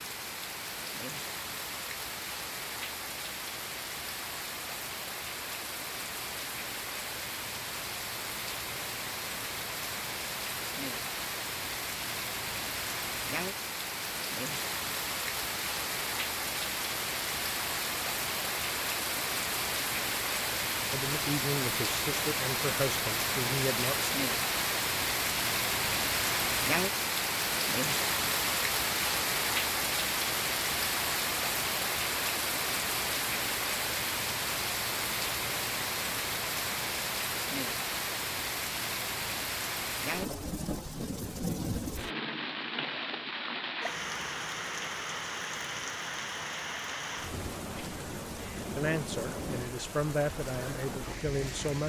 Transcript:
This evening with his sister and her husband, whom he had not seen. An answer, and it is from that I am able to kill him so much